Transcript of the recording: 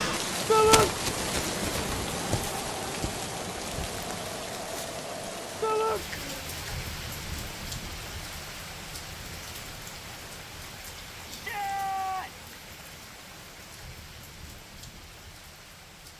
(no speech)